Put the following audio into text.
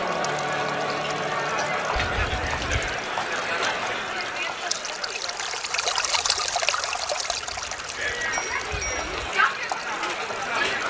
(no speech)